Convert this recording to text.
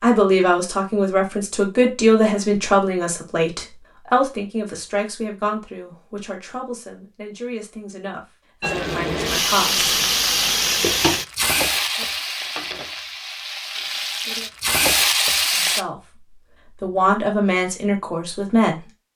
I believe I was talking with reference to a good deal that has been troubling us of late. I was thinking of the strikes we have gone through, which are troublesome and injurious things enough, as I have managed my cause. Myself, the want of a man's intercourse with men.